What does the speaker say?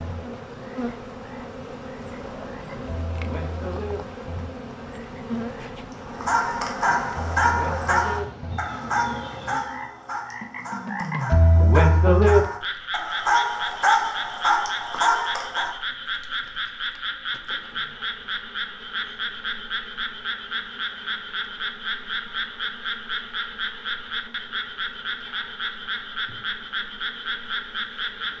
Mhm, Ouais, mhm. with the loop.